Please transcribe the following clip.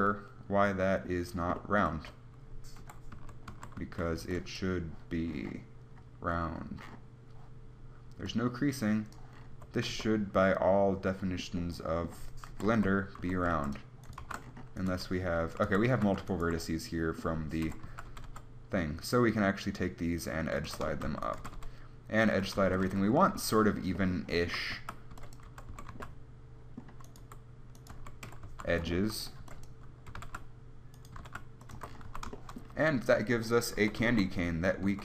why that is not round, because it should be round. There's no creasing. This should, by all definitions of Blender, be round. Unless we have, okay, we have multiple vertices here from the thing, so we can actually take these and edge slide them up. And edge slide everything we want, sort of even-ish edges. And that gives us a candy cane that we